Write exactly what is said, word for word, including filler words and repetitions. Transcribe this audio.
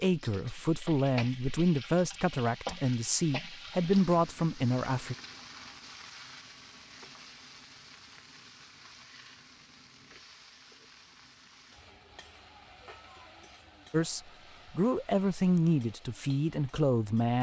acre of fruitful land between the first cataract and the sea had been brought from Inner Africa. Grew everything needed to feed and clothe man